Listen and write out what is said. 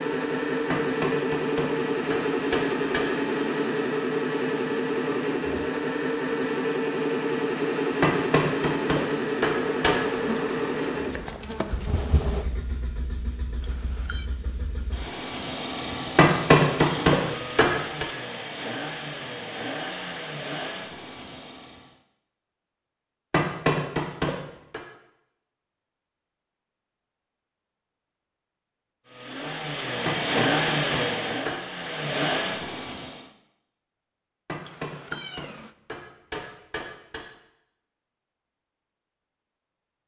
(no speech)